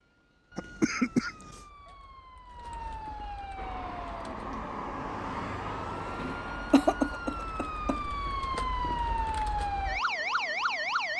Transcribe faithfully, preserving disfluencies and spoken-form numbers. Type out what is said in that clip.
(no speech)